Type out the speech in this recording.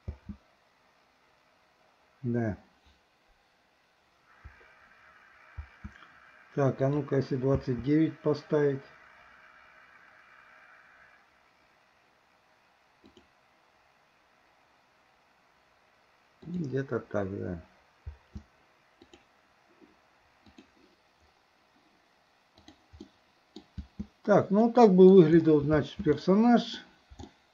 Да. Так, а ну-ка, если 29 поставить. Где-то так, да. Так, ну так бы выглядел, значит, персонаж.